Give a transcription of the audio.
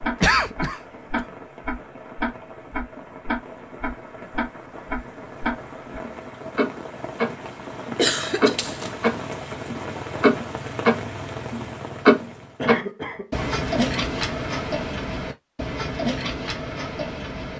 (no speech)